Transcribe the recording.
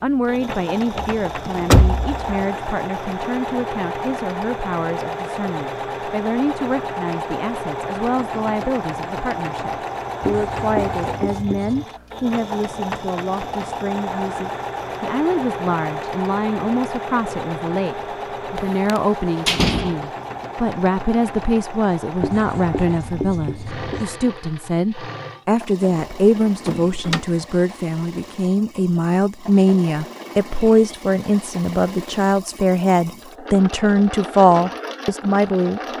Unworried by any fear of calamity, each marriage partner can turn to account his or her powers of discernment by learning to recognize the assets as well as the liabilities of the partnership. We were quieted as men who have listened to a lofty strain of music. The island was large, and lying almost across it was a lake, with a narrow opening to the sea. But rapid as the pace was, it was not rapid enough for Bella. She stooped and said, After that, Abram's devotion to his bird family became a mild mania. It poised for an instant above the child's fair head, then turned to fall, just mightily